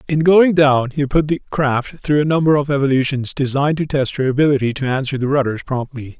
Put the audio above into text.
In going down, you put the craft through a number of evolutions designed to test your ability to answer the rudders promptly.